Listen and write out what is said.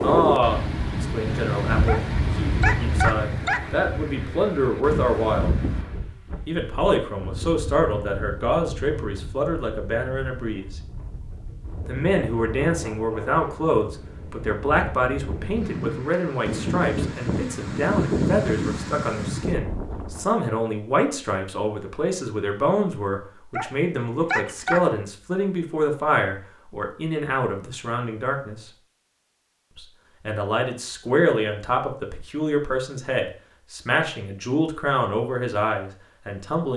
exclaimed General Apple, heaving a deep sigh. That would be plunder worth our while. Even Polychrome was so startled that her gauze draperies fluttered like a banner in a breeze. The men who were dancing were without clothes, but their black bodies were painted with red and white stripes, and bits of down and feathers were stuck on their skin. Some had only white stripes all over the places where their bones were, which made them look like skeletons flitting before the fire, or in and out of the surrounding darkness. And alighted squarely on top of the peculiar person's head, smashing a jeweled crown over his eyes, and tumbling